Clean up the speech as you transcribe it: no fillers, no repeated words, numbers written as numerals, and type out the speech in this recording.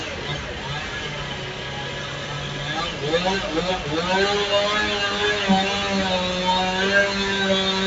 (no speech)